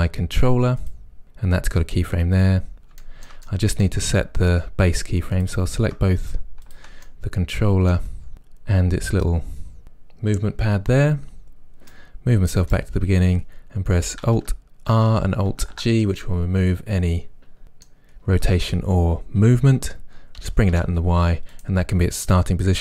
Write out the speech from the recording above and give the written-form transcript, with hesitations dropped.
my controller, and that's got a keyframe there. I just need to set the base keyframe, so I'll select both the controller and its little movement pad there, move myself back to the beginning and press Alt R and Alt G, which will remove any rotation or movement. Just bring it out in the Y, and that can be its starting position.